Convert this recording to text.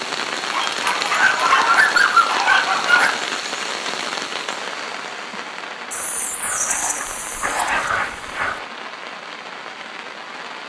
(no speech)